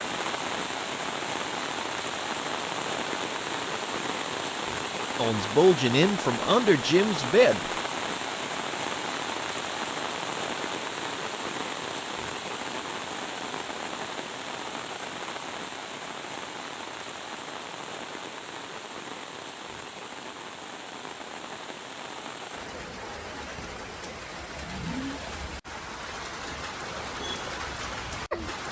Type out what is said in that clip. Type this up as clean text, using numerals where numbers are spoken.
Bones bulging in from under Jim's bed.